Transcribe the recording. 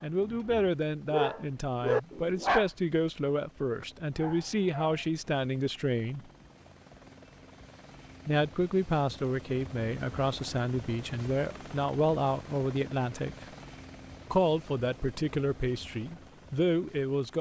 and we'll do better than that in time. But it's best to go slow at first, until we see how she's standing the strain." They had quickly passed over Cape May, across the sandy beach, and were now well out over the Atlantic. Called for that particular pastry, though it was